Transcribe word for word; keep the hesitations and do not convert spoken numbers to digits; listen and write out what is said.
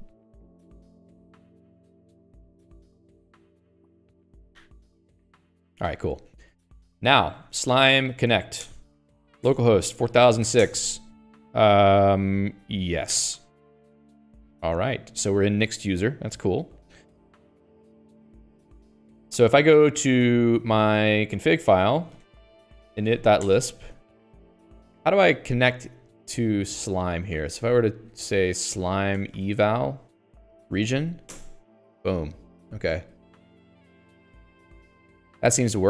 All right, cool. Now, Slime Connect. Localhost four thousand six. Um, yes. All right, so we're in Next User. That's cool. So if I go to my config file, init.lisp, how do I connect to Slime here? So if I were to say Slime eval region, boom, okay. That seems to work.